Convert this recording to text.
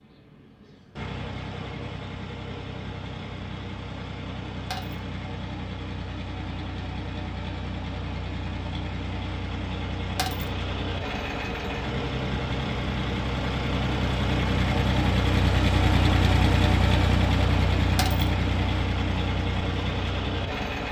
(no speech)